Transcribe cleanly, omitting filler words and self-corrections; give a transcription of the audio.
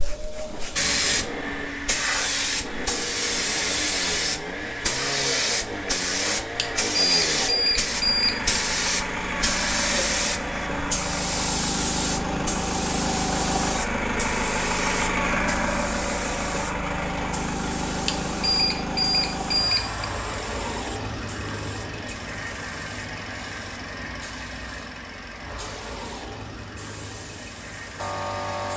(no speech)